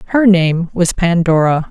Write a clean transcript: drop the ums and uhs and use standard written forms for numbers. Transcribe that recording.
Her name was Pandora.